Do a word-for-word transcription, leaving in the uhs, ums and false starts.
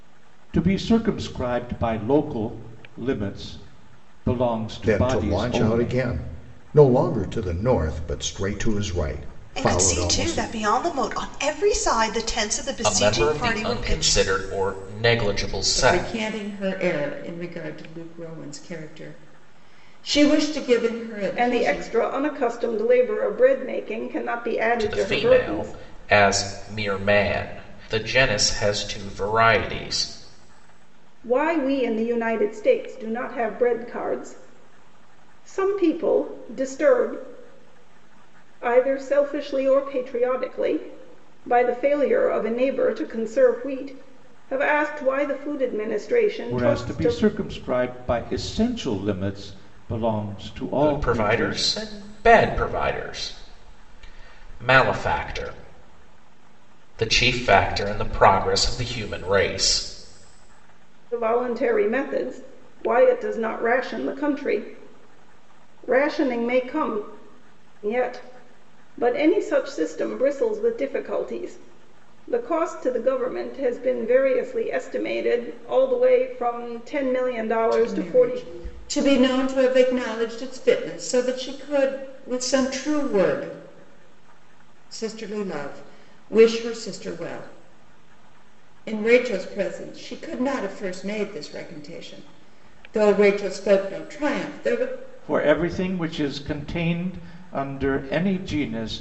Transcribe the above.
To be circumscribed by local limits belongs to then bodies to launch only. Out again, no longer to the north, but straight to his right. And could see, too, that beyond the moat, on every side, the tents of the besieging of party the were unconsidered pitched. Or negligible set. Recanting her error in regard to Luke Rowan's character, she wished to give in her and the extra unaccustomed labor of bread-making cannot be added to, to the her female burdens. As mere man. The genus has two varieties. Why we in the United States do not have bread cards. Some people, disturbed, either selfishly or patriotically, by the failure of a neighbor to conserve wheat, have asked why the Food Administration Whereas to be to circumscribed by essential limits belongs to all good providers countries. And bad providers. Malefactor. The chief factor in the progress of the human race. The voluntary methods, why it does not ration the country. Rationing may come yet, but any such system bristles with difficulties. The cost to the government has been variously estimated, all the way from ten million dollars to forty. To be known to have acknowledged its fitness, so that she could, with some true word of sisterly love, wish her sister well. In Rachel's presence, she could not have first made this recantation, though Rachel spoke no triumph. There was... For everything which is contained under any genus